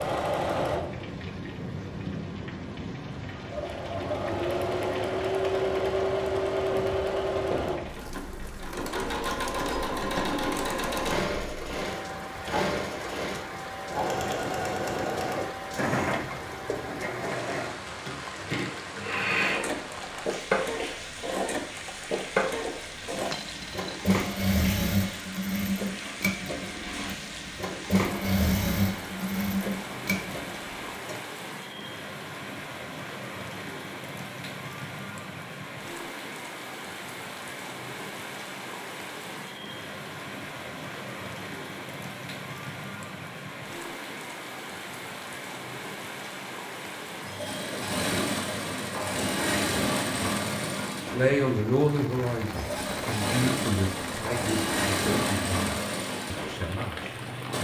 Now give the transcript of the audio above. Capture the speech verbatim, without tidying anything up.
Lay on the northern horizon and view from the